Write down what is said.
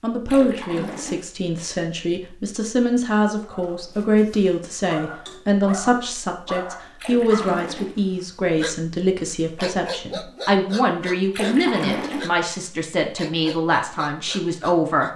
On the poetry of the 16th century, Mr. Symonds has, of course, a great deal to say, and on such subjects he always writes with ease, grace, and delicacy of perception. "I wonder you can live in it," my sister said to me the last time she was over.